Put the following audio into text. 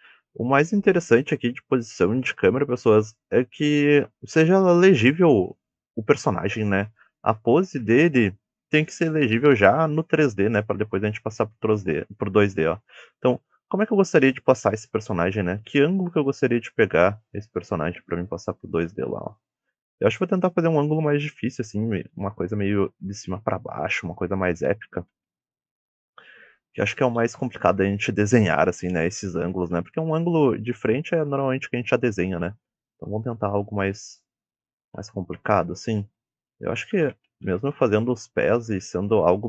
O mais interessante aqui de posição de câmera, pessoas, é que seja legível o personagem, né. A pose dele tem que ser legível já no 3D, né, para depois a gente passar para o 2D, ó. Então, como é que eu gostaria de passar esse personagem, né? Que ângulo que eu gostaria de pegar esse personagem para mim passar para o 2D lá, ó. Eu acho que vou tentar fazer um ângulo mais difícil, assim, uma coisa meio de cima para baixo, uma coisa mais épica. Que acho que é o mais complicado a gente desenhar, assim, né, esses ângulos, né? Porque um ângulo de frente é normalmente o que a gente já desenha, né? Então vamos tentar algo mais complicado, assim. Eu acho que mesmo fazendo os pés e sendo algo